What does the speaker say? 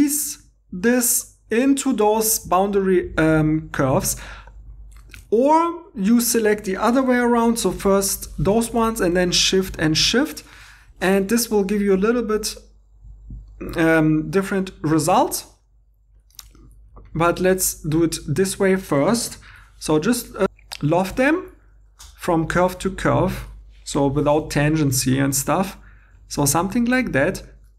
this into those boundary curves, or you select the other way around. So first those ones and then shift and shift. And this will give you a little bit different results. But let's do it this way first. So just loft them from curve to curve. So without tangency and stuff. So something like that.